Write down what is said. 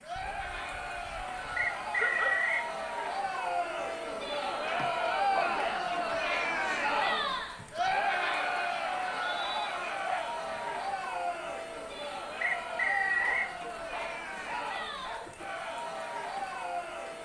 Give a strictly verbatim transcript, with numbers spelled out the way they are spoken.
(no speech)